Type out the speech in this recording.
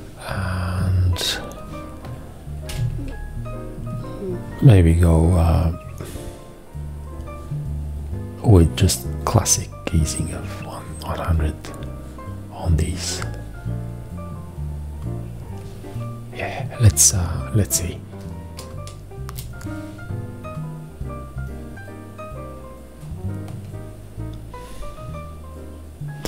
and maybe go with just classic easing of 100 on these. Yeah, let's see.